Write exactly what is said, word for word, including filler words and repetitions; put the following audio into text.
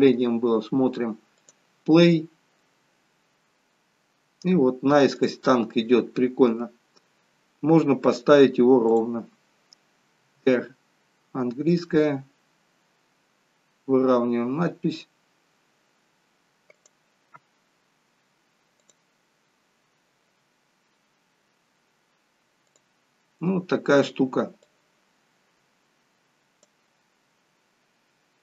Последним было, смотрим play. И вот наискось танк идет, прикольно. Можно поставить его ровно. R английская. Выравниваем надпись. Ну, такая штука.